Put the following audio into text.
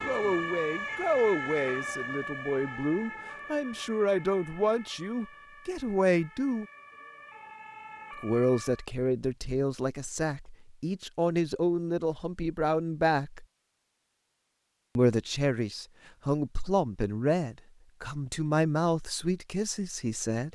Go away, said Little Boy Blue. I'm sure I don't want you. Get away, do. Squirrels that carried their tails like a sack, each on his own little humpy brown back, where the cherries hung plump and red. Come to my mouth, sweet kisses, he said.